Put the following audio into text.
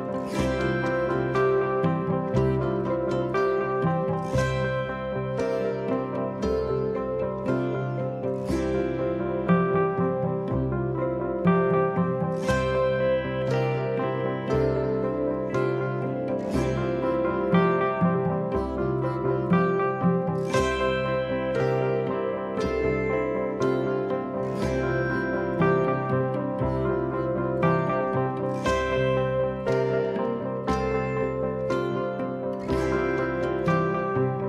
(no speech)